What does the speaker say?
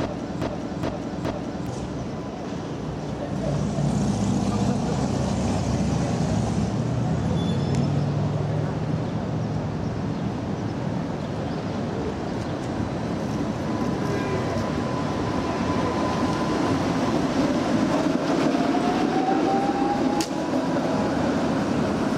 (no speech)